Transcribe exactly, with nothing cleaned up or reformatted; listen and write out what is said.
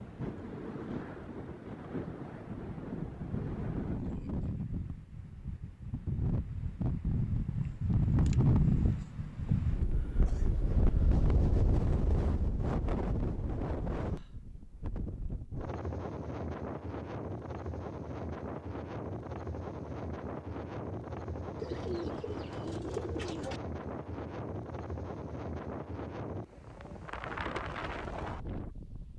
(no speech)